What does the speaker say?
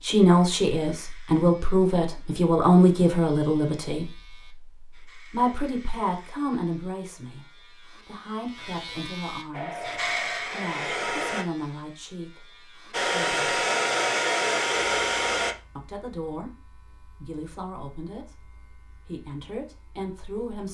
She knows she is, and will prove it if you will only give her a little liberty. My pretty pet, come and embrace me. The hind crept into her arms. Now, kiss me on my right cheek. Knocked at the door. Gilliflower opened it. He entered and threw himself